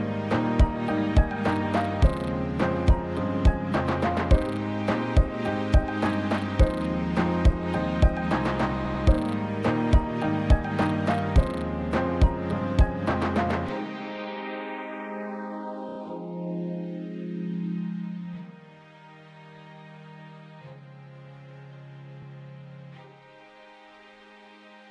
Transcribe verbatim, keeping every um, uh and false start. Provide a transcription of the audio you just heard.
(no speech)